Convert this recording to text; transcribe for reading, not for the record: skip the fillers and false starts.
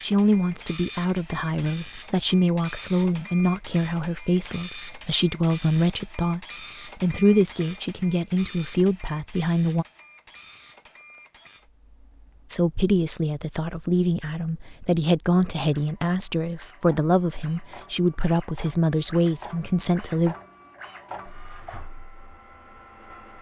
She only wants to be out of the high road, that she may walk slowly and not care how her face looks, as she dwells on wretched thoughts. And through this gate she can get into a field path behind the wall. So piteously at the thought of leaving Adam that he had gone to Hetty and asked her if, for the love of him, she would put up with his mother's ways and consent to live.